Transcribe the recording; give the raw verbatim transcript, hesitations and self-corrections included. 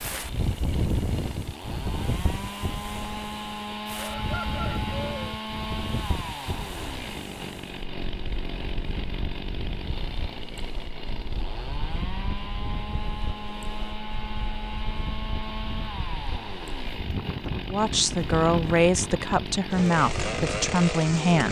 Watch the girl raise the cup to her mouth with trembling hands.